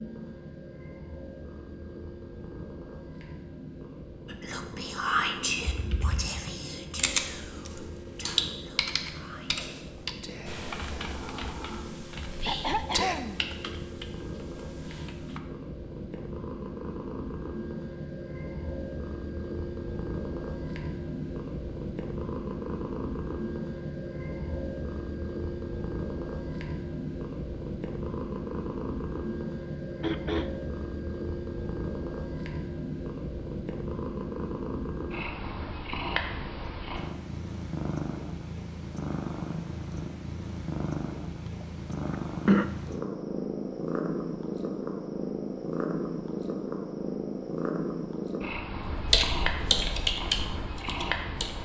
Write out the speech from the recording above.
Look behind you. Whatever you do, don't look behind you. Peter.